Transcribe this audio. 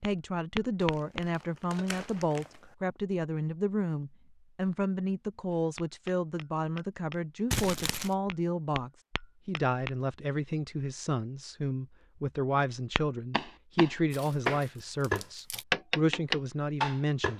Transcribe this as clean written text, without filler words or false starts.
Egg trotted to the door, and after fumbling out the bolt, crept to the other end of the room, and from beneath the coals which filled the bottom of the cupboard drew forth a small deal box. He died and left everything to his sons, whom, with their wives and children, he had treated all his life as servants. Grushenka was not even mentioned